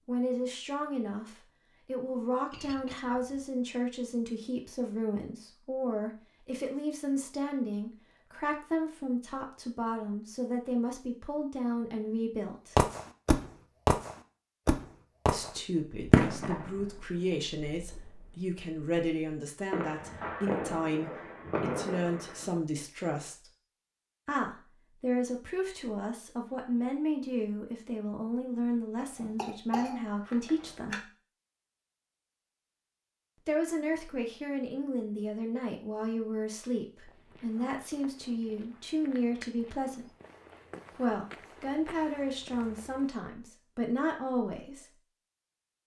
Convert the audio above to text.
When it is strong enough, it will rock down houses and churches into heaps of ruins, or, if it leaves them standing, crack them from top to bottom so that they must be pulled down and rebuilt. Stupid as the brute creation is, you can readily understand that, in time, it learned some distrust. There is a proof to us of what men may do if they will only learn the lessons which Madam How can teach them. There was an earthquake here in England the other night while you were asleep, and that seems to you too near to be pleasant. Well, gunpowder is strong sometimes, but not always.